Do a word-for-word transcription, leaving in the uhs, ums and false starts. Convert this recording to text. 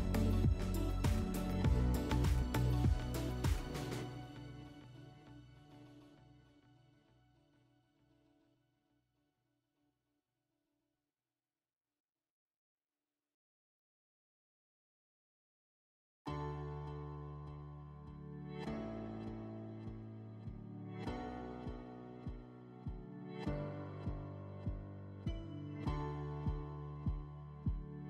(no speech)